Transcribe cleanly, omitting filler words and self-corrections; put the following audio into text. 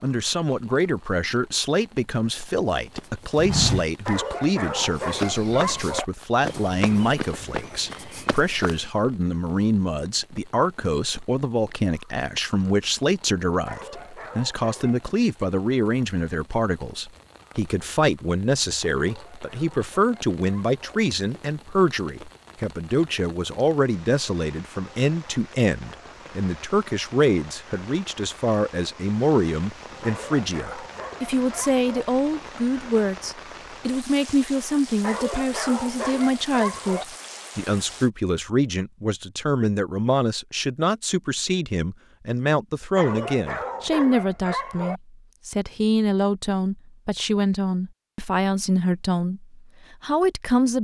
Under somewhat greater pressure, slate becomes phyllite, a clay slate whose cleavage surfaces are lustrous with flat-lying mica flakes. Pressure has hardened the marine muds, the arkose, or the volcanic ash from which slates are derived, and has caused them to cleave by the rearrangement of their particles. He could fight when necessary, but he preferred to win by treason and perjury. Cappadocia was already desolated from end to end, and the Turkish raids had reached as far as Amorium and Phrygia. If you would say the old good words, it would make me feel something like the pure simplicity of my childhood. The unscrupulous regent was determined that Romanus should not supersede him and mount the throne again. "Shame never touched me," said he in a low tone, but she went on, defiance in her tone. "How it comes